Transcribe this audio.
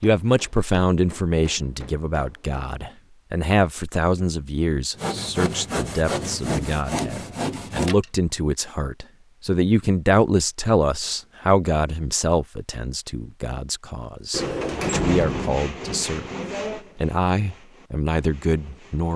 You have much profound information to give about God, and have for thousands of years searched the depths of the Godhead and looked into its heart, so that you can doubtless tell us how God himself attends to God's cause, which we are called to serve. And I am neither good nor